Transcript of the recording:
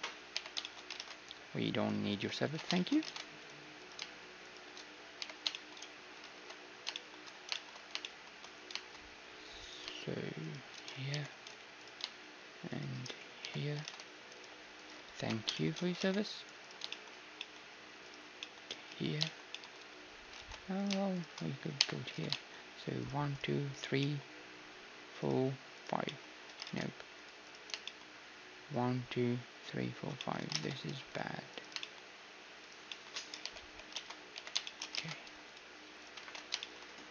We don't need your service, thank you. So here and here. Thank you for your service. Here. Oh well, we could go to here. So 1, 2, 3, 4, 5. Nope. 1, 2, 3, 4, 5. This is bad.